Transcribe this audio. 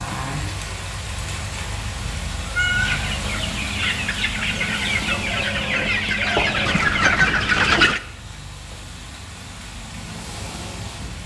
(no speech)